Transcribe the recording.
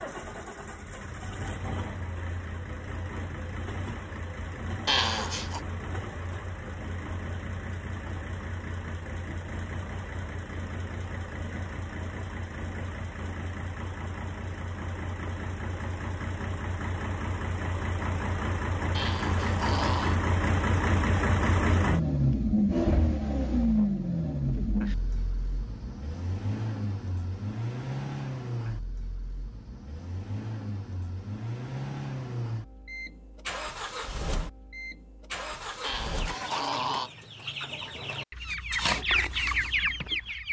(no speech)